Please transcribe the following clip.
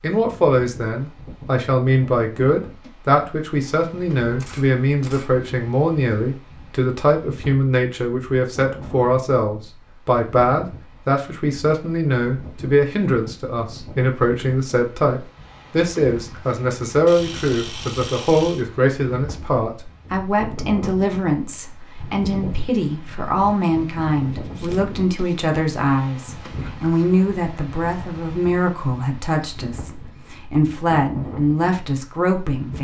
In what follows, then, I shall mean by good that which we certainly know to be a means of approaching more nearly to the type of human nature which we have set before ourselves, by bad that which we certainly know to be a hindrance to us in approaching the said type. This is as necessarily true as that the whole is greater than its part. I wept in deliverance and in pity for all mankind. We looked into each other's eyes, and we knew that the breath of a miracle had touched us, and fled and left us groping